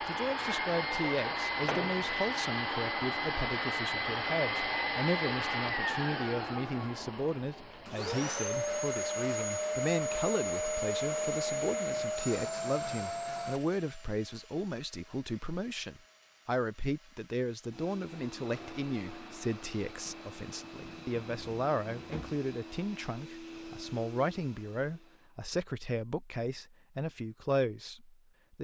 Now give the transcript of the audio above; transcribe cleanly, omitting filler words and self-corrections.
So George described TX as the most wholesome corrective a public official could have. I never missed an opportunity of meeting his subordinate, as he said, for this reason. The man coloured with pleasure, for the subordinates of TX loved him, and a word of praise was almost equal to promotion. I repeat that there is the dawn of an intellect in you, said TX offensively. The Vassalaro included a tin trunk, a small writing bureau, a secretaire bookcase, and a few clothes. The